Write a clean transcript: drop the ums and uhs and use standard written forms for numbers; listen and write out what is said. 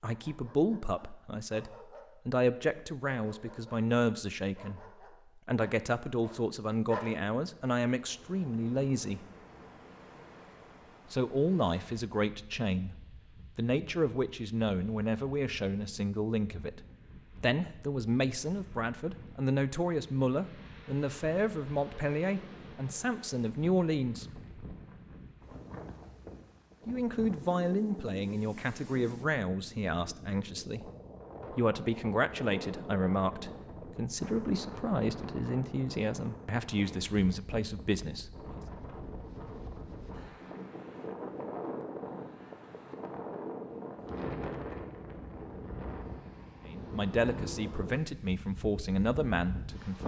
"I keep a bull pup," I said, "and I object to rows because my nerves are shaken. And I get up at all sorts of ungodly hours, and I am extremely lazy." So all life is a great chain, the nature of which is known whenever we are shown a single link of it. Then there was Mason of Bradford, and the notorious Muller, and Lefebvre of Montpellier, and Samson of New Orleans. "Do you include violin playing in your category of rows?" he asked anxiously. "You are to be congratulated," I remarked, considerably surprised at his enthusiasm. "I have to use this room as a place of business." My delicacy prevented me from forcing another man to confide.